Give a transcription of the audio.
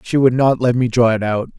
She would not let me draw it out.